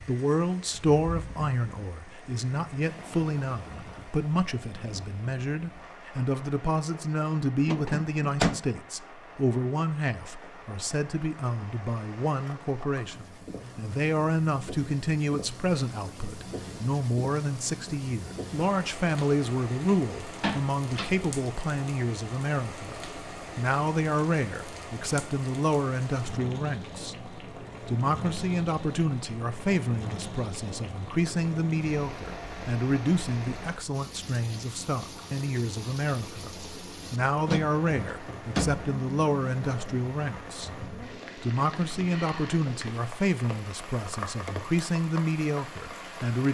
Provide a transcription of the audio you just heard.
The world's store of iron ore is not yet fully known, but much of it has been measured, and of the deposits known to be within the United States, over 1/2 are said to be owned by one corporation, and they are enough to continue its present output no more than 60 years. Large families were the rule among the capable pioneers of America. Now they are rare, except in the lower industrial ranks. Democracy and opportunity are favoring this process of increasing the mediocre and reducing the excellent strains of stock in years of America. Now they are rare, except in the lower industrial ranks. Democracy and opportunity are favoring this process of increasing the mediocre and